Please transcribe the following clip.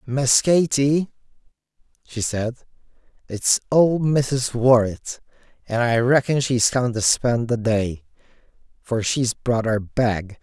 "Miss Katy," she said, "it's old Mrs. Worrett, and I reckon she's come to spend the day, for she's brought our bag,